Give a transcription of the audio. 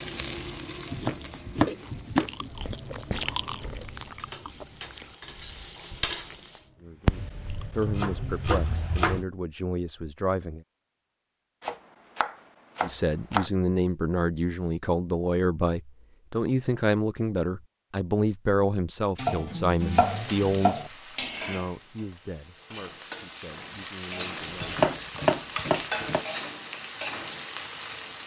Durham was perplexed and wondered what Julius was driving at. He said, using the name Bernard usually called the lawyer by, "Don't you think I am looking better? I believe Beryl himself killed Simon, the old..." "No, he is dead." "Smart," he said, using the name Bernard.